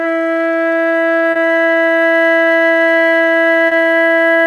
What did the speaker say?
(no speech)